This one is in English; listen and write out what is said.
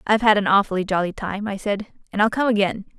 "I've had an awfully jolly time," I said, "and I'll come again."